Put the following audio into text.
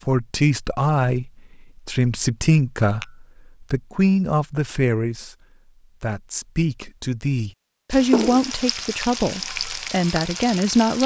fortissed I, Trimshitinka, the queen of the fairies, that speak to thee. 'Cause you won't take the trouble, and that again is not